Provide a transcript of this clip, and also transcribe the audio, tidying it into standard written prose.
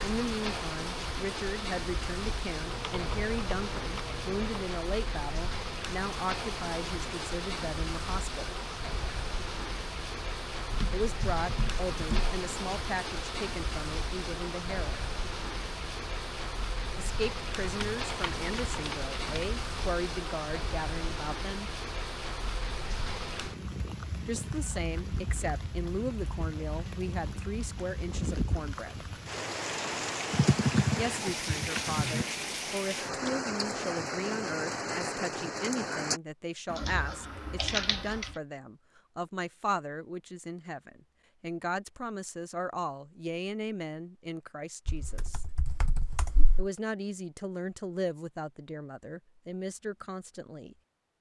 In the meantime, Richard had returned to camp, and Harry Duncan, wounded in a late battle, now occupied his deserted bed in the hospital. It was brought, opened, and a small package taken from it and given to Harold. Escaped prisoners from Andersonville, eh? Queried the guard, gathering about them. Just the same, except in lieu of the cornmeal, we had 3 square inches of cornbread. Yes, returned her father, for if 2 of you shall agree on earth as touching anything that they shall ask, it shall be done for them, of my Father which is in heaven. And God's promises are all, yea and amen, in Christ Jesus. It was not easy to learn to live without the dear mother. They missed her constantly.